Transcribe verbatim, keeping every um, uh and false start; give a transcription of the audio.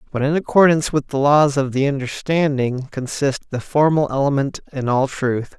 But in accordance with the laws of the understanding consists the formal element in all truth,